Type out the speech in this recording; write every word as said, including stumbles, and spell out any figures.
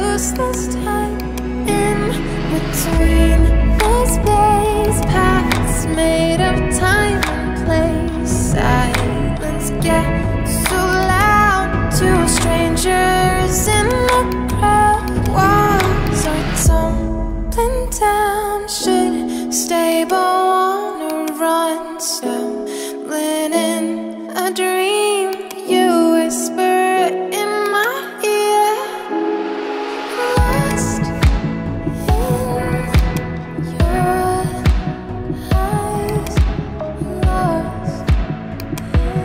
Useless time in between the space, paths made of time and place. Silence gets so loud to strangers in the crowd. Walls are tumbling down, should stay but wanna run. Stumbling in a dream, you whisper in my ear. Lost in your eyes, lost